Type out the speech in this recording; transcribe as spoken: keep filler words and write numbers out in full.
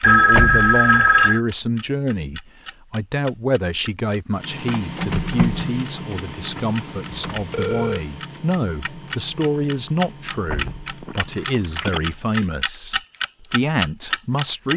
through all the long, wearisome journey, I doubt whether she gave much heed to the beauties or the discomforts of the way. No, the story is not true, but it is very famous. The ant must read